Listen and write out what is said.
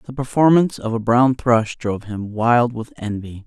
The performance of a brown thrush drove him wild with envy.